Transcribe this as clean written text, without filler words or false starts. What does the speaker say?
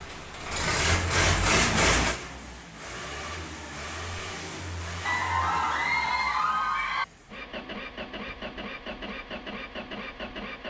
(no speech)